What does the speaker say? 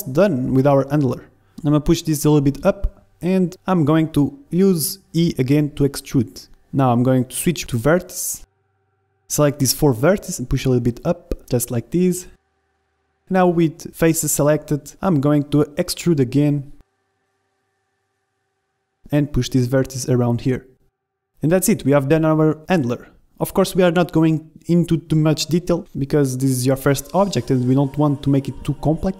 done with our handler. I'm gonna push this a little bit up and I'm going to use E again to extrude. Now I'm going to switch to vertex, select these 4 vertices and push a little bit up, just like this. Now with faces selected, I'm going to extrude again and push this vertex around here. And that's it, we have done our handler. Of course, we are not going into too much detail because this is your first object and we don't want to make it too complex.